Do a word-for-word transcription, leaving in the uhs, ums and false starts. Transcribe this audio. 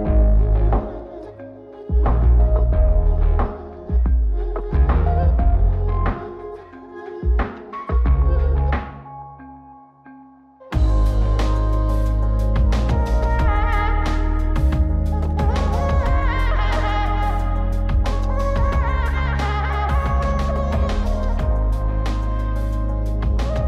(no speech)